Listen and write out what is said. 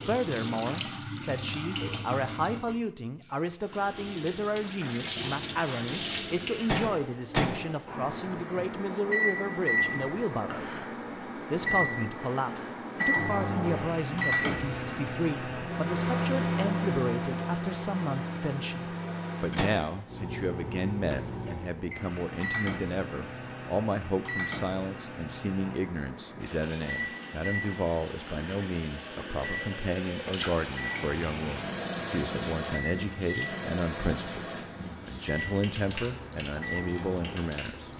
Furthermore, said she, our high-polluting, aristocratic literary genius, Macaroni, is to enjoy the distinction of crossing the great Missouri River bridge in a wheelbarrow. This caused me to collapse. He took part in the uprising of 1863, but was captured and liberated after some months' detention. But now, since you have again met and have become more intimate than ever, all my hope from silence and seeming ignorance is at an end. Madame Duval is by no means a proper companion or guardian for a young woman. She is at once uneducated and unprincipled, ungentle in temper and unamiable in her manners.